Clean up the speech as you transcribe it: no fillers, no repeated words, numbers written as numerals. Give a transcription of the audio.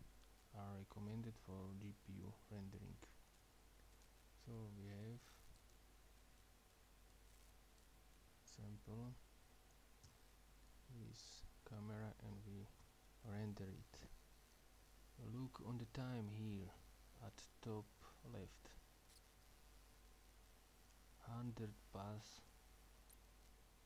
are recommended for GPU rendering. So we have sample this camera and we render it. Look on the time here at top left, 100 pass